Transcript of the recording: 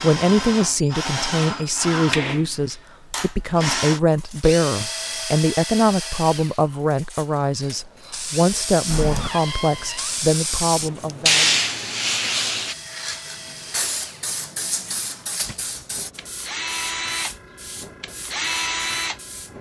When anything is seen to contain a series of uses, it becomes a rent bearer, and the economic problem of rent arises, one step more complex than the problem of value.